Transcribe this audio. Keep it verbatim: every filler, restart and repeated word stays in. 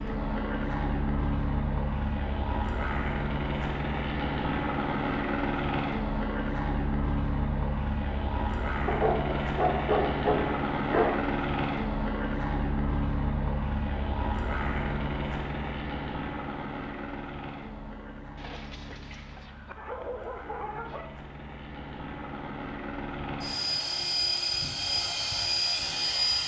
(no speech)